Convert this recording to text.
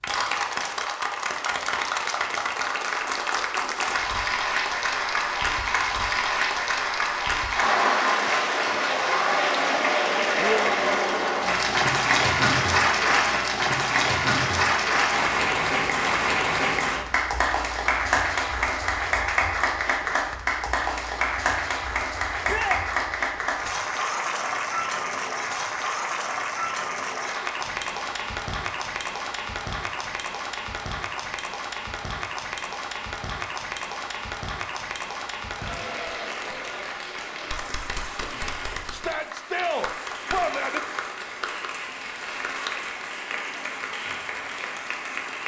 Stand still! Come on, man.